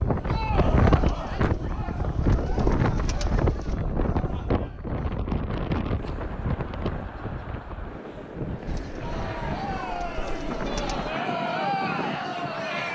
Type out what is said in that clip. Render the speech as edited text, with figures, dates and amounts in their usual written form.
(no speech)